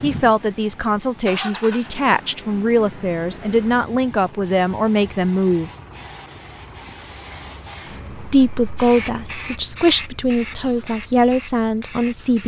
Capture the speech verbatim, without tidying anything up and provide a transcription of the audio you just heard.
He felt that these consultations were detached from real affairs and did not link up with them or make them move. Deep with gold dust, which squished between his toes like yellow sand on a sea